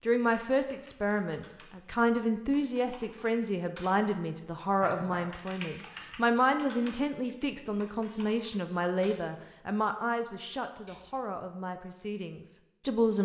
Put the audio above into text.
During my first experiment, a kind of enthusiastic frenzy had blinded me to the horror of my employment. My mind was intently fixed on the consummation of my labour, and my eyes were shut to the horror of my proceedings.